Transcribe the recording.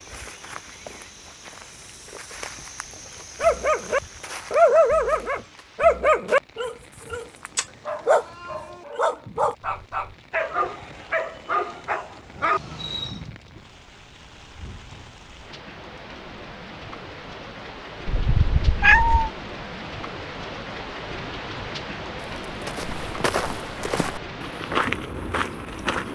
(no speech)